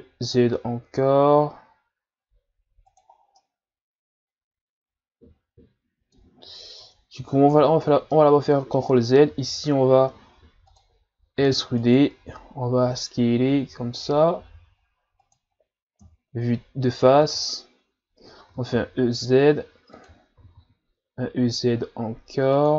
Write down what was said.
Z encore. Du coup, on va la refaire CTRL Z. Ici, on va extruder. On va scaler comme ça. Vue de face. On fait un EZ. Un EZ encore.